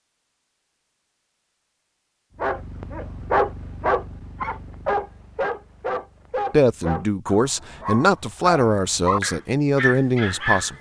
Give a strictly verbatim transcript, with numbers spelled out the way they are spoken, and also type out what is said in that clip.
Death in due course, and not to flatter ourselves that any other ending is possible.